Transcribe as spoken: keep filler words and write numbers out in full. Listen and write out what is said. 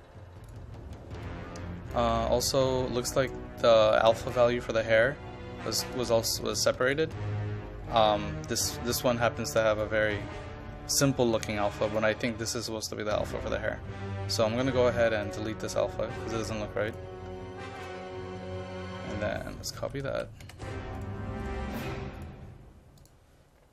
Uh, also, looks like the alpha value for the hair was was also was separated. Um, this this one happens to have a very simple looking alpha, but I think this is supposed to be the alpha for the hair. So I'm gonna go ahead and delete this alpha because it doesn't look right. And then let's copy that.